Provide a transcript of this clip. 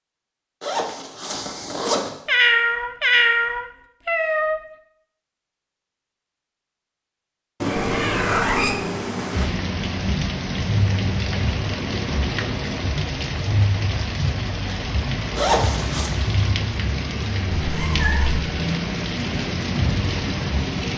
(no speech)